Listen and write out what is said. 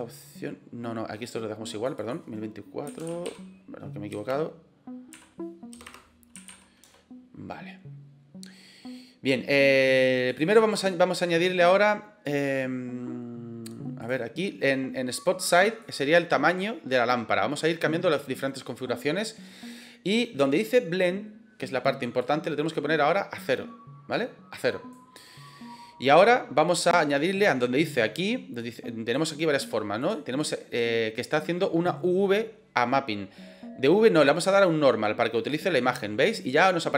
opción... No, aquí esto lo dejamos igual, perdón. 1024... Perdón, que me he equivocado. Vale. Bien, primero vamos a añadirle ahora... a ver, aquí en Spot Side sería el tamaño de la lámpara. Vamos a ir cambiando las diferentes configuraciones. Y donde dice Blend, que es la parte importante, le tenemos que poner ahora a 0, ¿vale? A 0. Y ahora vamos a añadirle a donde dice aquí, tenemos aquí varias formas, ¿no? Tenemos que está haciendo una UV a mapping. De V no, le vamos a dar a un normal para que utilice la imagen, ¿veis? Y ya nos aparece